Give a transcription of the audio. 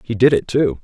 He did it too.